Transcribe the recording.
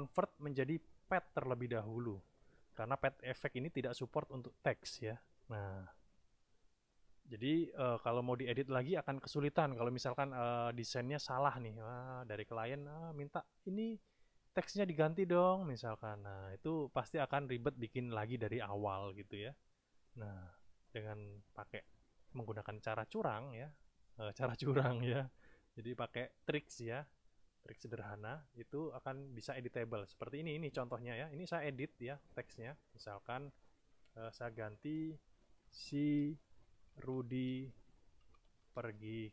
convert menjadi pet terlebih dahulu, karena pet effect ini tidak support untuk teks ya. Nah, jadi kalau mau diedit lagi akan kesulitan kalau misalkan desainnya salah nih. Dari klien minta ini teksnya diganti dong misalkan. Nah, itu pasti akan ribet bikin lagi dari awal gitu ya. Nah, dengan menggunakan cara curang ya, jadi pakai triks ya, trik sederhana, itu akan bisa editable seperti ini contohnya ya. Ini saya edit ya teksnya, misalkan saya ganti si Rudy pergi